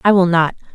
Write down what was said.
I will not.